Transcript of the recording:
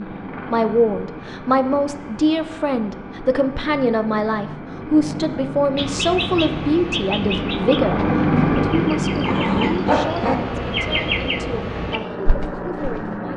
My ward, my most dear friend, the companion of my life, who stood before me so full of beauty and of vigor, but who must with the free shelter turn into a heap of quivering